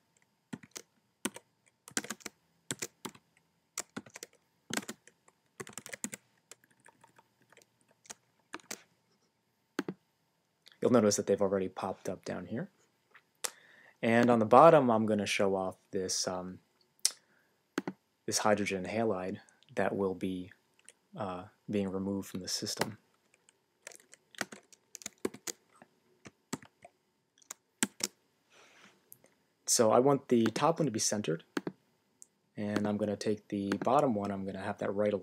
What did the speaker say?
You'll notice that they've already popped up down here. And on the bottom, I'm going to show off this, this hydrogen halide that will be being removed from the system. So I want the top one to be centered, and I'm going to take the bottom one, I'm going to have that right